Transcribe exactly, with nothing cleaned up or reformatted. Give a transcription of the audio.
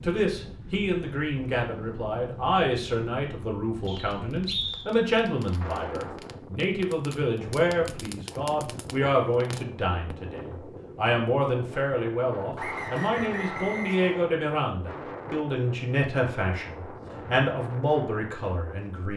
To this, he in the green gabin replied, I, Sir Knight of the Rueful Countenance, am a gentleman by birth, native of the village where, please God, we are going to dine today. I am more than fairly well off, and my name is Don Diego de Miranda, built in Gineta fashion, and of mulberry color and green.